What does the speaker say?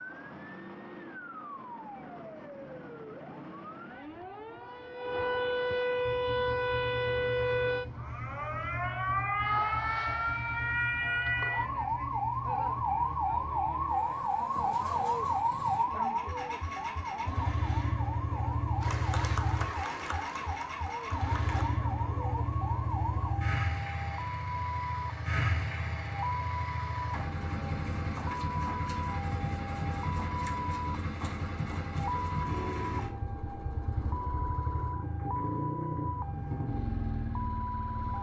(no speech)